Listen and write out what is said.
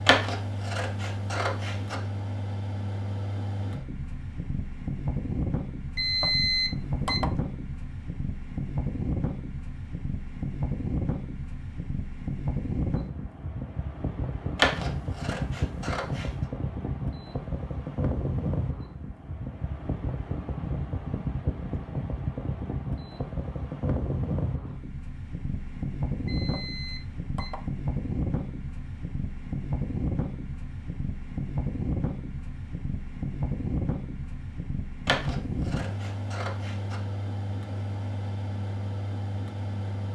(no speech)